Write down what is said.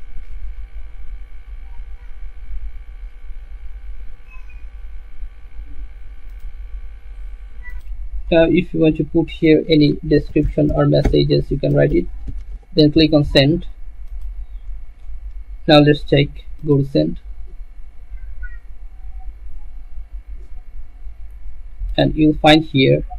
If you want to put here any description or messages, you can write it, then click on send. Now let's check, go to send, and you'll find here